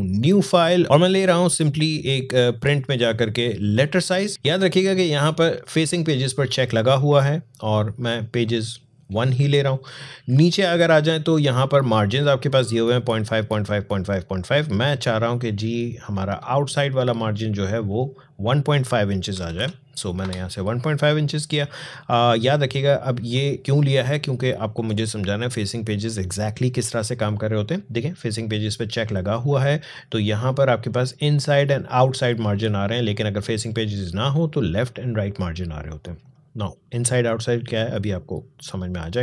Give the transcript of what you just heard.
New file, और मैं ले रहा हूँ सिंपली एक प्रिंट में जाकर के लेटर साइज। याद रखिएगा कि यहाँ पर फेसिंग पेजेस पर चेक लगा हुआ है और मैं पेजेस 1 ही ले रहा हूँ। नीचे अगर आ जाए तो यहाँ पर मार्जिन आपके पास दिए हुए हैं 0.5, 0.5, 0.5, 0.5। मैं चाह रहा हूँ कि जी हमारा आउटसाइड वाला मार्जिन जो है वो 1.5 इंचेस आ जाए। सो मैंने यहाँ से 1.5 इंचेस किया। याद रखिएगा अब ये क्यों लिया है, क्योंकि आपको मुझे समझाना है फेसिंग पेजेस एग्जैक्टली किस तरह से काम कर रहे होते हैं। देखें फेसिंग पेजेस पे चेक लगा हुआ है तो यहाँ पर आपके पास इनसाइड एंड आउटसाइड मार्जिन आ रहे हैं, लेकिन अगर फेसिंग पेजेस ना हो तो लेफ्ट एंड राइट मार्जिन आ रहे होते हैं। नाउ इनसाइड आउटसाइड क्या है अभी आपको समझ में आ जाएगा।